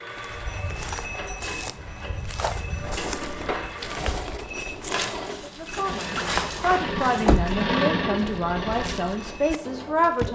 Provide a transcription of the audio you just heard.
Driving men that may come to ride by selling spaces for advertising.